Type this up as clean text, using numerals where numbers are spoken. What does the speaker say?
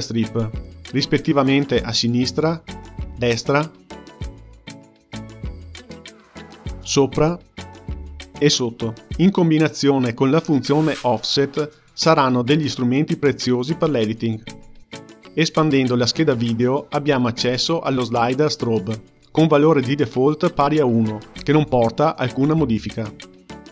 strip, rispettivamente a sinistra, destra, sopra e sotto. In combinazione con la funzione offset saranno degli strumenti preziosi per l'editing. Espandendo la scheda video abbiamo accesso allo slider strobe, con valore di default pari a 1, che non porta alcuna modifica.